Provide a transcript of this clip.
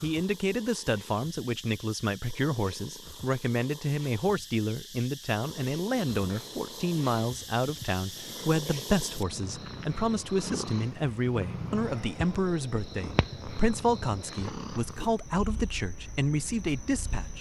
He indicated the stud farms at which Nicholas might procure horses, recommended to him a horse dealer in the town and a landowner 14 miles out of town who had the best horses, and promised to assist him in every way. In honor of the Emperor's birthday, Prince Volkonsky was called out of the church and received a dispatch